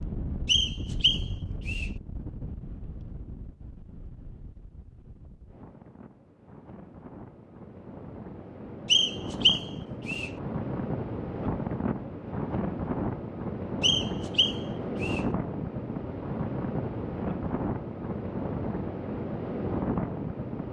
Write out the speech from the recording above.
(no speech)